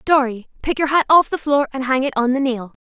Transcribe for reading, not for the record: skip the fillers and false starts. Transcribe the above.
Dory, pick your hat off the floor and hang it on the nail.